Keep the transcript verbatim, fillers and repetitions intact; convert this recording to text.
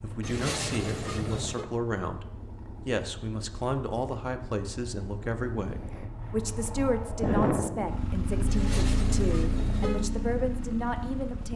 If we do not see it, we must circle around. Yes, we must climb to all the high places and look every way. Which the Stuarts did not suspect in sixteen sixty-two, and which the Bourbons did not even obtain.